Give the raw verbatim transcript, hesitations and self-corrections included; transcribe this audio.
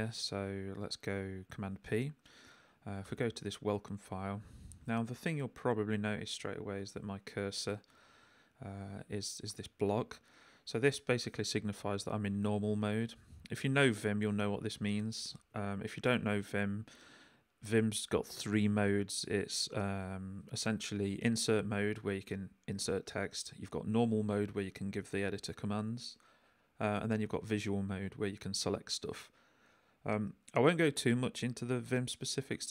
So let's go Command P. Uh, if we go to this welcome file, now the thing you'll probably notice straight away is that my cursor uh, is, is this block. So this basically signifies that I'm in normal mode. If you know Vim, you'll know what this means. Um, if you don't know Vim, Vim's got three modes. It's um, essentially insert mode, where you can insert text. You've got normal mode, where you can give the editor commands. Uh, and then you've got visual mode, where you can select stuff. Um, I won't go too much into the Vim specifics